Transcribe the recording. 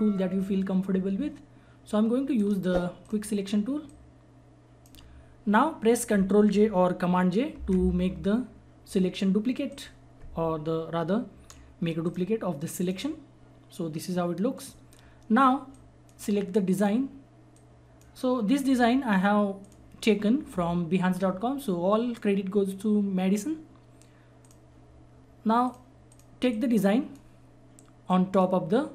tool that you feel comfortable with. So I'm going to use the quick selection tool. Now press Ctrl J or Command J to make the selection duplicate, or rather make a duplicate of the selection. So this is how it looks. Now select the design. So this design I have taken from Behance.com, so all credit goes to Madison. Now take the design on top of the